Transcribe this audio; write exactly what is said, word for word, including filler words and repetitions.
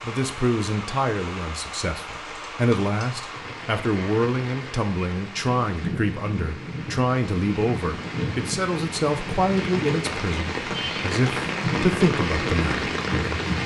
but this proves entirely unsuccessful. And at last, after whirling and tumbling, trying to creep under, trying to leap over, it settles itself quietly in its prison, as if to think about the matter.